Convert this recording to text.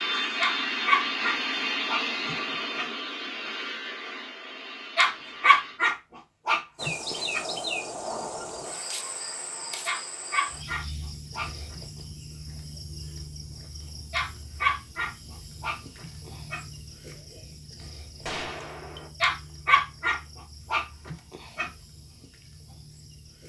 (no speech)